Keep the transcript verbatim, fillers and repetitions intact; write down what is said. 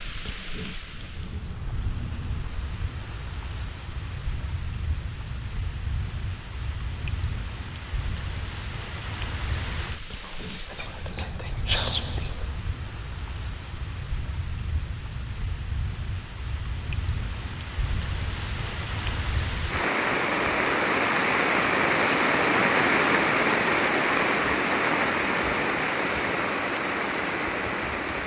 (no speech)